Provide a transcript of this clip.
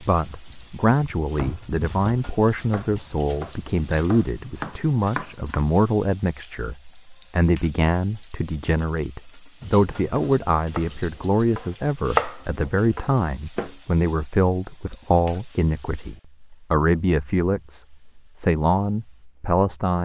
But gradually the divine portion of their souls became diluted with too much of the mortal admixture, and they began to degenerate, though to the outward eye they appeared glorious as ever at the very time when they were filled with all iniquity. Arabia Felix, Ceylon, Palestine,